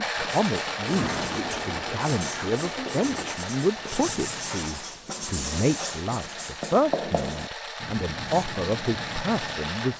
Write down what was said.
Comet used which the gallantry of a Frenchman would put it to make love the first moment, and an offer of his person the